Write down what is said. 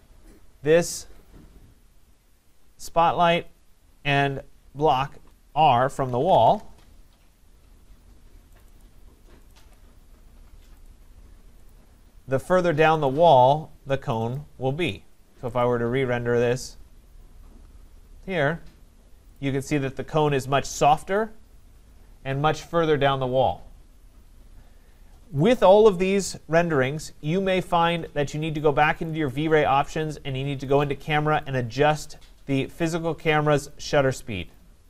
this spotlight and block R from the wall, the further down the wall the cone will be. So if I were to re-render this here, you can see that the cone is much softer and much further down the wall. With all of these renderings, you may find that you need to go back into your V-Ray options and you need to go into camera and adjust the physical camera's shutter speed.